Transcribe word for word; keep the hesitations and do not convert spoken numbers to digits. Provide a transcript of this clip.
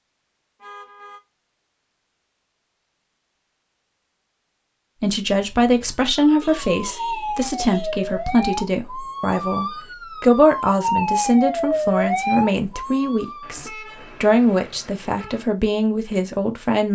And to judge by the expression of her face, this attempt gave her plenty to do. Arrival. Gilbert Osmond descended from Florence and remained three weeks, during which the fact of her being with his old friend